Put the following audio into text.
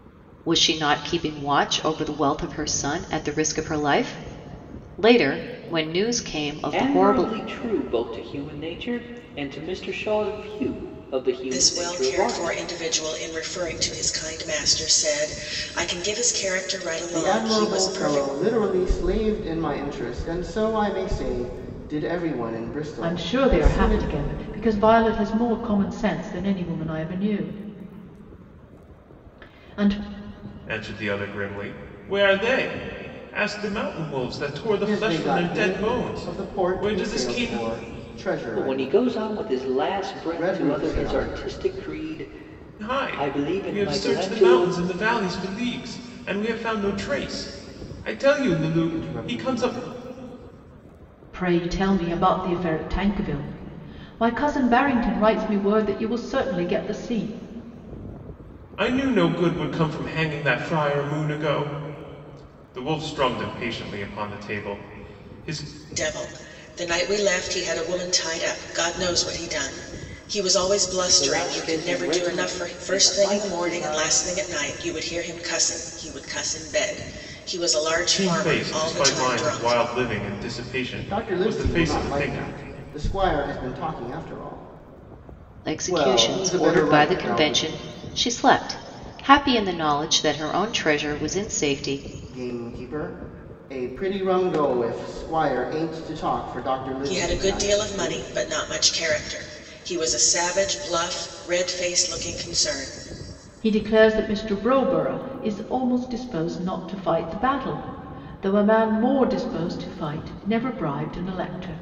Was she not keeping watch over the wealth of her son at the risk of her life? Later, when news came of the horrible... Admirably true both to human nature and to Mr. Shaw's view of the human nature of art. This well-cared-for individual, in referring to his kind master, said, "I can give his character right along. The admirable fellow literally slaved in my interest, and so I may say, did everyone in Bristol." I'm sure they are happy together, because Violet has more common sense than any woman I ever knew. And... answered the other grimly. "Where are they? Ask the mountain wolves that tore the flesh from their dead bones. Where does this keep treasure?" But when he goes on with his last breath to utter his artistic creed, I believe in we have searched the mountains and the valleys for leagues, and we have found no trace. I tell you, Lulu, he comes up... Pray tell me about the affair at Tankerville. My cousin Barrington writes me word that you will certainly get the seat. I knew no good would come from hanging that friar a moon ago. The wolf strummed impatiently upon the table. His devil. The night we left, he had a woman tied up. God knows what he done. He was always blustering. You could never do enough for him. First thing in the morning and last thing at night, you would hear him cussing. He would cuss in bed. He was a large farmer, all the time drunk. Wild living and dissipation was the face of the thinker. The squire has been talking after all. Executions ordered by the convention, she slept, happy in the knowledge that her own treasure was in safety. Gamekeeper, a pretty rum go if Squire ain't to talk for Dr. Lizzie. He had a good deal of money, but not much character. He was a savage, bluff, red-faced looking concern. He declares that Mr. Browborough is almost disposed not to fight the battle, though a man more disposed to fight never bribed an elector.